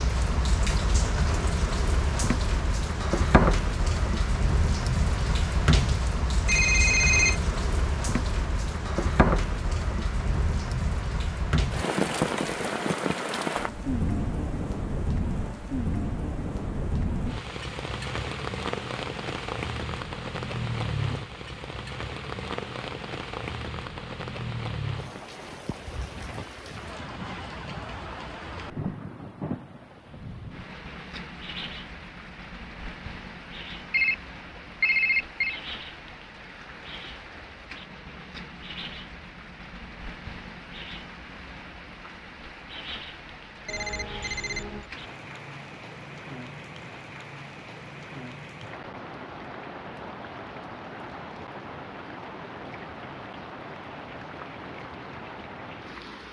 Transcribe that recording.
(no speech)